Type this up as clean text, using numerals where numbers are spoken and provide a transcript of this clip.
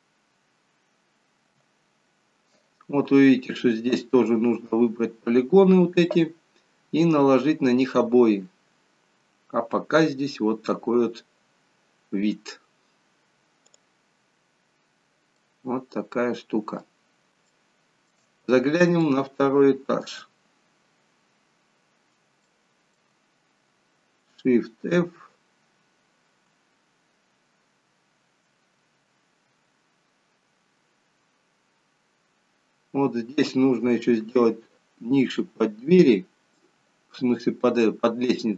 Вот вы видите, что здесь тоже нужно выбрать полигоны вот эти и наложить на них обои. А пока здесь вот такой вот вид. Вот такая штука. Заглянем на второй этаж. Shift F. Вот здесь нужно еще сделать ниши под двери, в смысле под лестницу.